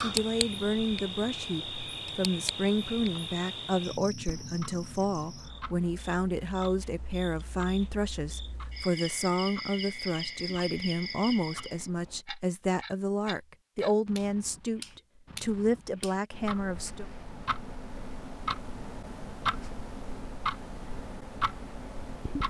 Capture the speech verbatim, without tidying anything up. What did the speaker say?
He delayed burning the brush heap from the spring pruning back of the orchard until fall, when he found it housed a pair of fine thrushes, for the song of the thrush delighted him almost as much as that of the lark. The old man stooped to lift a black hammer of stone.